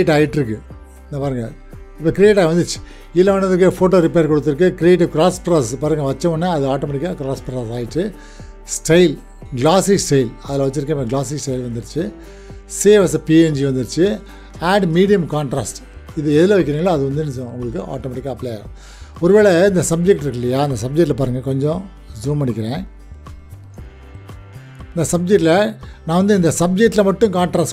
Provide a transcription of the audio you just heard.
Create ஆகிட்டுருக்கு. இந்த பாருங்கள், இப்போ க்ரியேட் வந்துச்சு. இதில் வந்ததுக்கு ஃபோட்டோ ரிப்பேர் கொடுத்துருக்கு. க்ரியேட்டிவ் கிராஸ் ப்ராசஸ் பாருங்கள், வச்சோடனே அது ஆட்டோமேட்டிக்காக கிராஸ் ப்ராசஸ் ஆகிடுச்சு. ஸ்டைல் கிளாசி ஸ்டைல் அதில் வச்சுருக்கேன், கிளாசி ஸ்டைல் வந்துருச்சு. சேவ் அஸ் பிஎன்ஜி வந்துருச்சு. ஆட் மீடியம் கான்ட்ராஸ்ட், இது எதில் வைக்கிறீங்களோ அது வந்து உங்களுக்கு ஆட்டோமேட்டிக்காக அப்ளை ஆகும். ஒருவேளை இந்த சப்ஜெக்ட் இருக்கு இல்லையா, அந்த சப்ஜெக்டில் பாருங்கள், கொஞ்சம் ஜூம் பண்ணிக்கிறேன். இந்த சப்ஜெக்டில் நான் வந்து இந்த சப்ஜெக்டில் மட்டும் கான்ட்ராஸ்ட்